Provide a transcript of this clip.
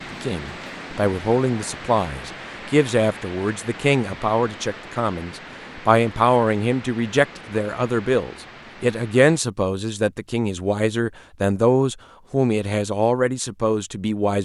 king by withholding the supplies, gives afterwards the king a power to check the commons by empowering him to reject their other bills. It again supposes that the king is wiser than those whom it has already supposed to be wiser